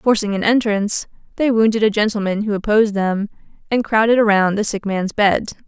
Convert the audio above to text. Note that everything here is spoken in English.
Forcing an entrance, they wounded a gentleman who opposed them, and crowded around the sick man's bed.